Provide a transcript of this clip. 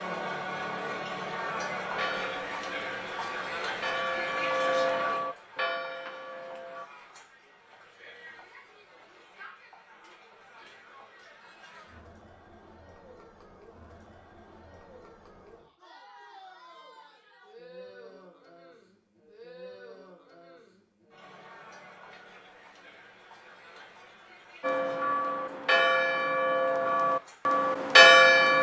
(no speech)